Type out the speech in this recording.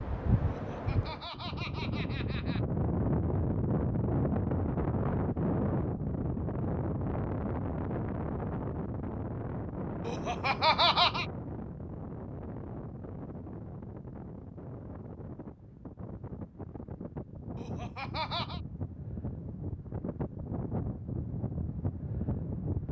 (no speech)